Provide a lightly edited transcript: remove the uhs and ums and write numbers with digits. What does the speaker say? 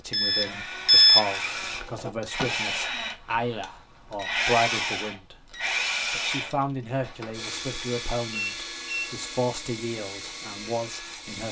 within was called, because of her swiftness, Aira, or Bride of the Wind. But she found in Hercule a swifter opponent, was forced to yield, and was, in her